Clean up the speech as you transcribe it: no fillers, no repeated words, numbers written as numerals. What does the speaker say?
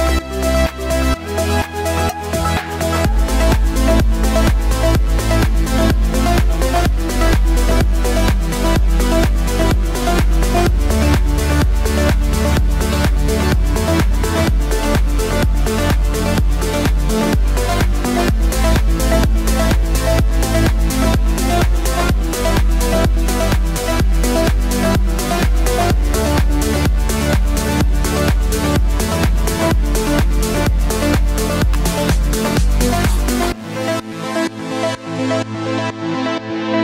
(no speech)